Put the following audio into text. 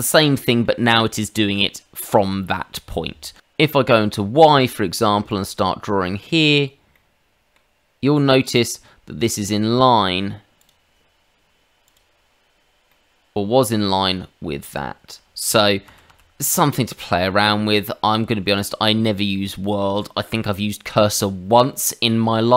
the same thing, but now it is doing it from that point. If I go into Y, for example, and start drawing here, you'll notice that this is in line, or was in line with that. So something to play around with. I'm going to be honest, I never use world. I think I've used cursor once in my life.